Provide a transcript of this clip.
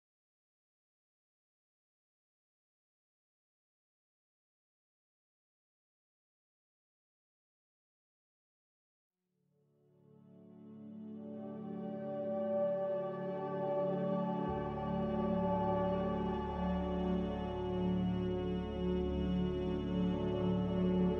(no speech)